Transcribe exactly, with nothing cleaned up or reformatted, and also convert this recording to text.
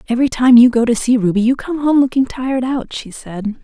Every time you go to see Ruby, you come home looking tired out, she said.